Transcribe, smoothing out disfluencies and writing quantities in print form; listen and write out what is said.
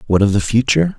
What of the future?